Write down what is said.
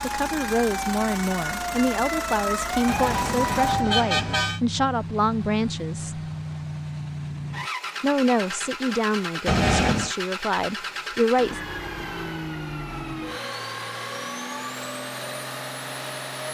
The cover rose more and more, and the elderflowers came forth so fresh and white, and shot up long branches. "No, no, sit you down, my good mistress," she replied. "You're right."